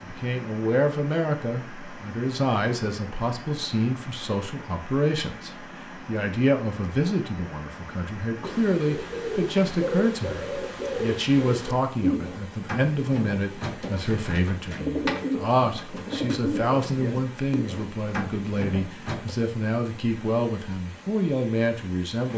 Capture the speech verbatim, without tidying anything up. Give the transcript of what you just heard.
became aware of America under his eyes as a possible scene for social operations. The idea of a visit to the wonderful country had clearly but just occurred to her, yet she was talking of it at the end of a minute as her favorite dream. "Ah, she's a thousand and one things," replied the good lady, as if now to keep well with him, for a young man to resemble